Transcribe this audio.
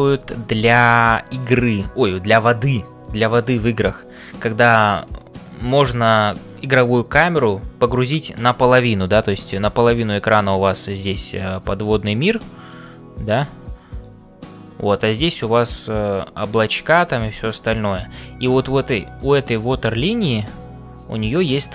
для игры, для воды в играх, когда можно игровую камеру погрузить наполовину, да, то есть наполовину экрана у вас здесь подводный мир, да, вот, а здесь у вас облачка там и все остальное. И вот у этой ватерлинии у нее есть